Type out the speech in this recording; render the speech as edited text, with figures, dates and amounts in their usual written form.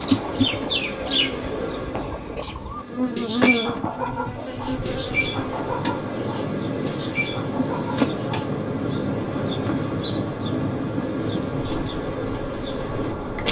(no speech)